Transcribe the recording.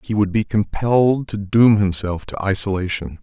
he would be compelled to doom himself to isolation.